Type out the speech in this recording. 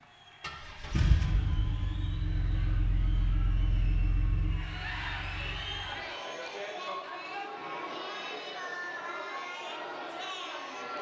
(no speech)